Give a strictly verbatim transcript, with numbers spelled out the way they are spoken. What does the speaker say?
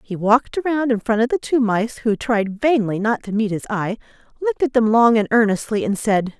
He walked around in front of the two mice, who tried vainly not to meet his eye, looked at them long and earnestly, and said,